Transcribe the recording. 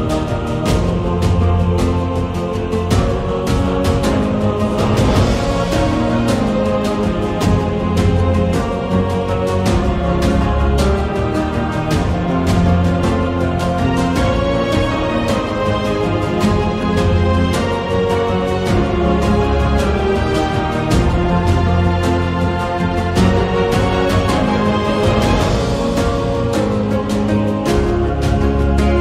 (no speech)